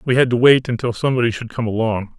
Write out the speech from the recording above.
We had to wait until somebody should come along.